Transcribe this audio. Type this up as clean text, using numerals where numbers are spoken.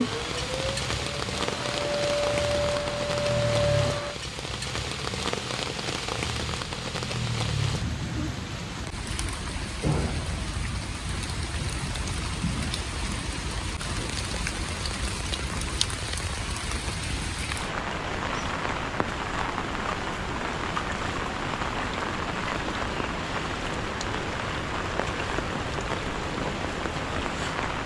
(no speech)